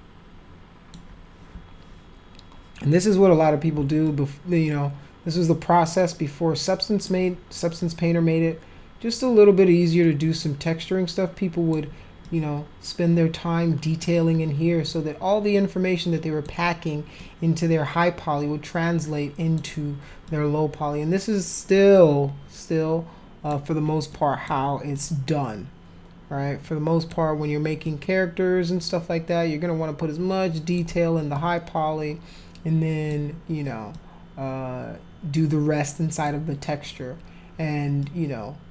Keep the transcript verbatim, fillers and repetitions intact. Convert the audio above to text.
And this is what a lot of people do. Before, you know, this was the process before Substance made Substance Painter made it just a little bit easier to do some texturing stuff. People would, you know, spend their time detailing in here so that all the information that they were packing into their high poly would translate into their low poly. And this is still, still, uh, for the most part, how it's done, right? For the most part, when you're making characters and stuff like that, you're going to want to put as much detail in the high poly and then, you know, uh, do the rest inside of the texture. And, you know,